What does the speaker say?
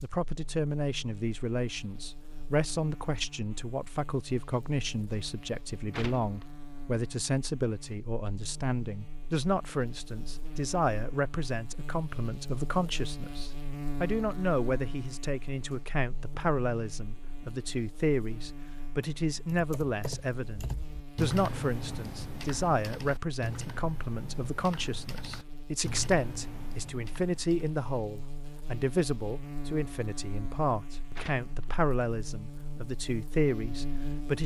The proper determination of these relations rests on the question to what faculty of cognition they subjectively belong, whether to sensibility or understanding. Does not, for instance, desire represent a complement of the consciousness? I do not know whether he has taken into account the parallelism of the two theories, but it is nevertheless evident. Does not, for instance, desire represent a complement of the consciousness? Its extent is to infinity in the whole, and divisible to infinity in part. Count the parallelism of the two theories, but